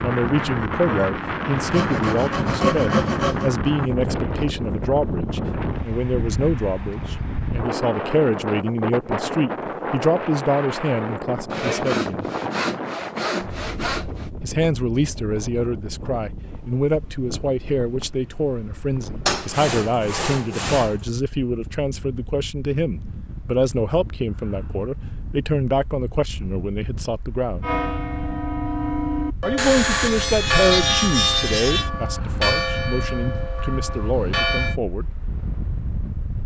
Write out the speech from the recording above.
On reaching the courtyard, he instinctively altered his tread, as being in expectation of a drawbridge, and when there was no drawbridge, and he saw the carriage waiting in the open street, he dropped his daughter's hand and clasped his head again. His hands released her as he uttered this cry, and went up to his white hair, which they tore in a frenzy. His haggard eyes turned to Defarge, as if he would have transferred the question to him, but as no help came from that quarter, they turned back on the questioner when they had sought the ground. "Are you going to finish that pair of shoes today?" asked Defarge, motioning to Mr. Lorry to come forward.